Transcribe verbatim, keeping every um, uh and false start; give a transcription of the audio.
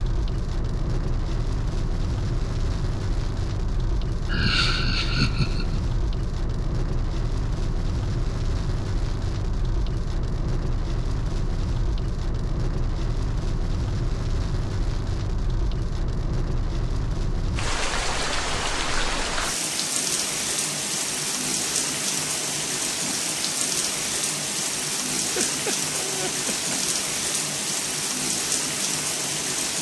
(no speech)